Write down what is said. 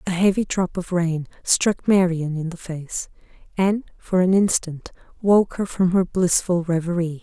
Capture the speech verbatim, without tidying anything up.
A heavy drop of rain struck Marian in the face, and, for an instant, woke her from her blissful reverie.